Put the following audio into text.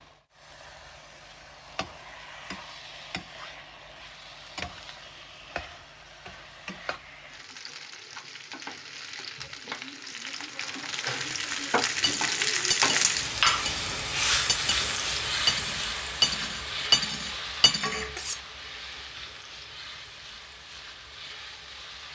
(no speech)